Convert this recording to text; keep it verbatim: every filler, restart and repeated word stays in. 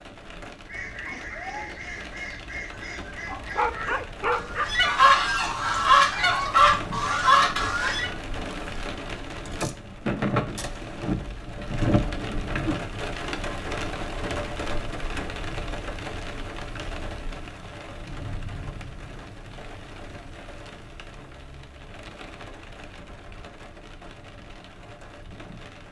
(no speech)